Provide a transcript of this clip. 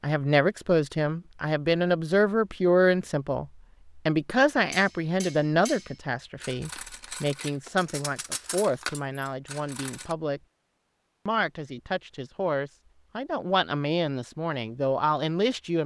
I have never exposed him. I have been an observer, pure and simple. And because I apprehended another catastrophe, making something like the fourth to my knowledge, one being public, marked as he touched his horse, I don't want a man this morning, though I'll enlist you